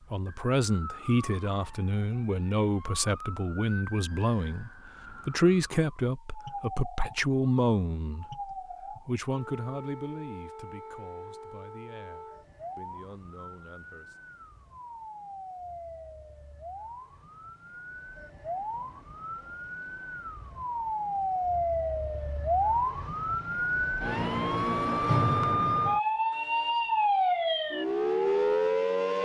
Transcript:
On the present heated afternoon, when no perceptible wind was blowing, the trees kept up a perpetual moan, which one could hardly believe to be caused by the air between the unknown and herself.